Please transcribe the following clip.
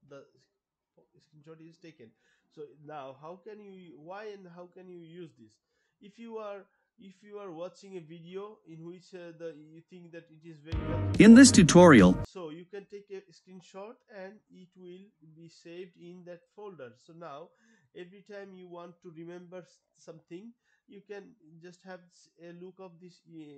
the screenshot is taken. So now how can you, why and how can you use this? If you are watching a video in which you think that it is very helpful in this tutorial, so you can take a screenshot and it will be saved in that folder. So now every time you want to remember something, you can just have a look of this